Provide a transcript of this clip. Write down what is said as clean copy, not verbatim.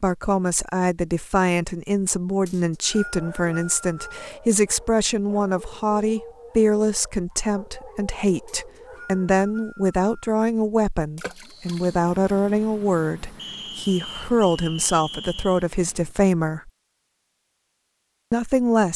Barcomas eyed the defiant and insubordinate chieftain for an instant, his expression one of haughty, fearless contempt and hate, and then, without drawing a weapon, and without uttering a word, he hurled himself at the throat of his defamer. Nothing less